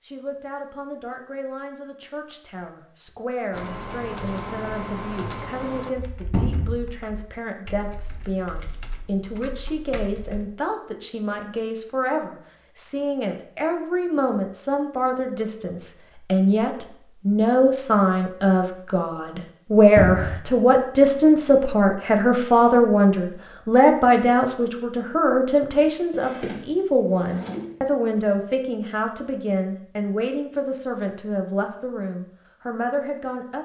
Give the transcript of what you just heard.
She looked out upon the dark grey lines of the church tower, square and straight in the centre of the view, cutting against the deep blue transparent depths beyond, into which she gazed and felt that she might gaze for ever, seeing at every moment some farther distance, and yet no sign of God. Where, to what distance apart, had her father wandered, led by doubts which were to her temptations of the evil one? By the window, thinking how to begin, and waiting for the servant to have left the room, her mother had gone up